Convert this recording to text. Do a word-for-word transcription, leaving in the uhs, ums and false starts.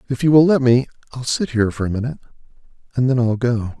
If you will let me, I'll sit here for a minute, and then I'll go.